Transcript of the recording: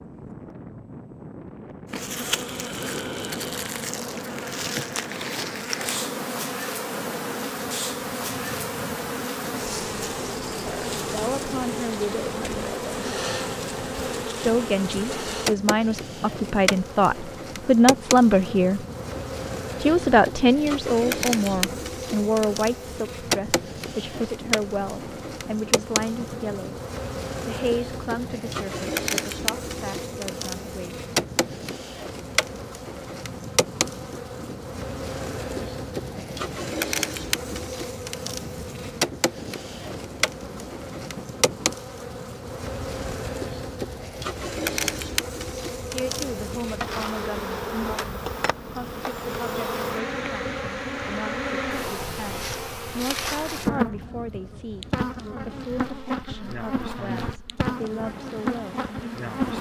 So Genji, whose mind was occupied in thought, could not slumber here. She was about 10 years old or more, and wore a white silk dress which fitted her well, and which was lined with yellow. The haze clung to the surface, but the soft fat was not away. Here too, the home of the former governor, constitutes the object of great attraction, not to his past, nor crowd upon before they see the full perfection of his glance they love so well.